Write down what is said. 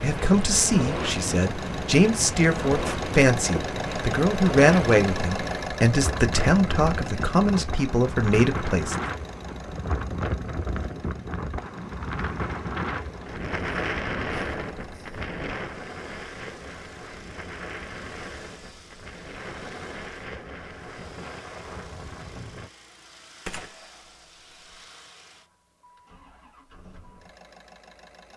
"I have come to see," she said, "James Steerforth Fancy, the girl who ran away with him, and is the town talk of the commonest people of her native place."